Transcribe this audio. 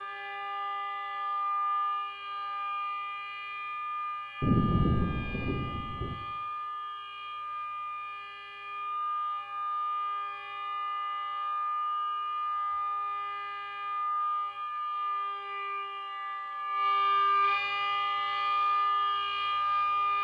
(no speech)